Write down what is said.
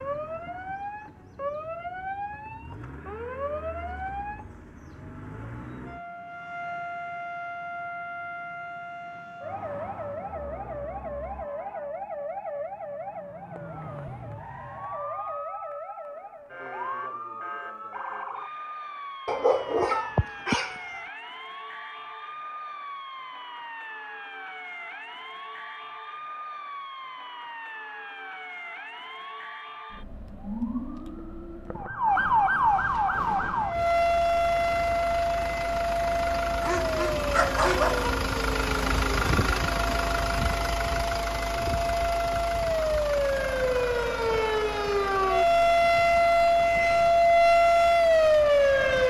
(no speech)